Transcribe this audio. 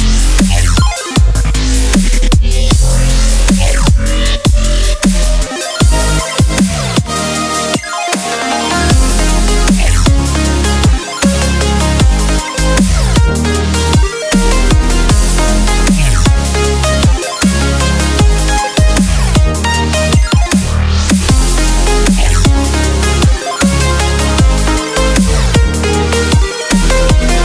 (no speech)